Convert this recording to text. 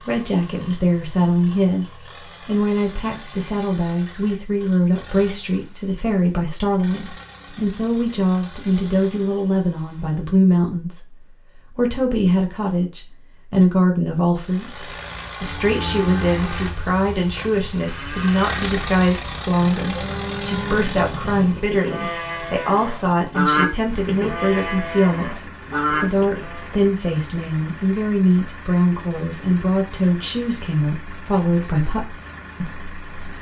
Red Jacket was there saddling his, and when I'd packed the saddlebags, we three rode up Bray Street to the ferry by Starlight, and so we jogged into dozy little Lebanon by the Blue Mountains, where Toby had a cottage and a garden of all fruits. The strait she was in through pride and shrewishness could not be disguised longer. She burst out crying bitterly. They all saw it, and she attempted no further concealment. A dark, thin-faced man in very neat brown clothes and broad-toed shoes came up, followed by Puck.